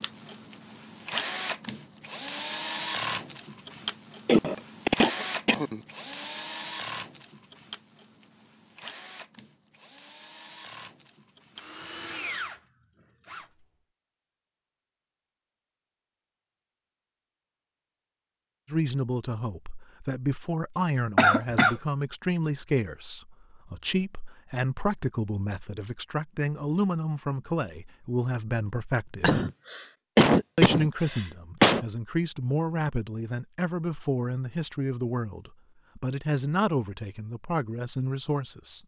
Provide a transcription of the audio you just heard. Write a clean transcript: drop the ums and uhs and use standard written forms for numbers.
Reasonable to hope that before iron ore has become extremely scarce, a cheap and practicable method of extracting aluminum from clay will have been perfected. Population in Christendom has increased more rapidly than ever before in the history of the world, but it has not overtaken the progress in resources.